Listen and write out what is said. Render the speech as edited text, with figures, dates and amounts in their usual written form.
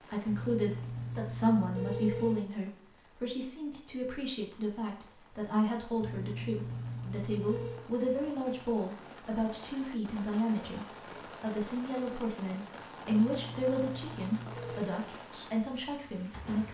I concluded that some one must be fooling her, for she seemed to appreciate the fact that I had told her the truth. The table was a very large bowl, about 2 feet in diameter, of the same yellow porcelain, in which there was a chicken, a duck, and some shark fins in a